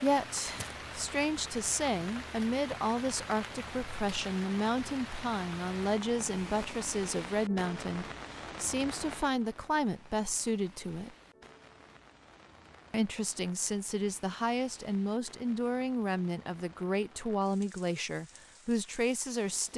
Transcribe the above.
Yet, strange to say, amid all this Arctic repression, the mountain pine on ledges and buttresses of Red Mountain seems to find the climate best suited to it. Interesting, since it is the highest and most enduring remnant of the Great Tuolumne Glacier, whose traces are still